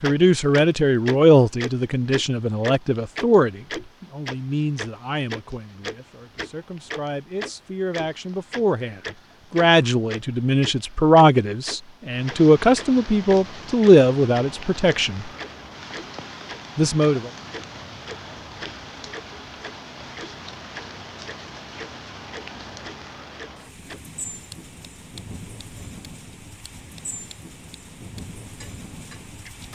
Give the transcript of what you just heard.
To reduce hereditary royalty to the condition of an elective authority, the only means that I am acquainted with are to circumscribe its sphere of action beforehand, gradually to diminish its prerogatives, and to accustom the people to live without its protection. This mode of